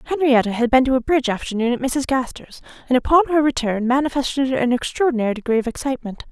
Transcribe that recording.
Henrietta had been to a bridge afternoon at Mrs. Gaster's, and upon her return manifested an extraordinary degree of excitement.